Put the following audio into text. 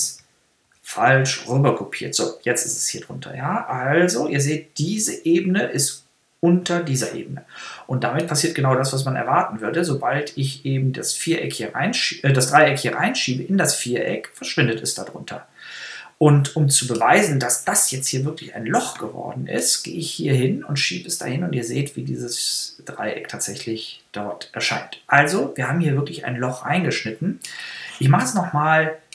falsch rüberkopiert. So, jetzt ist es hier drunter. Ja? Also, ihr seht, diese Ebene ist unter dieser Ebene. Und damit passiert genau das, was man erwarten würde. Sobald ich eben das Dreieck hier reinschiebe in das Viereck, verschwindet es darunter. Und um zu beweisen, dass das jetzt hier wirklich ein Loch geworden ist, gehe ich hier hin und schiebe es dahin und ihr seht, wie dieses Dreieck tatsächlich dort erscheint. Also, wir haben hier wirklich ein Loch reingeschnitten. Ich mache es nochmal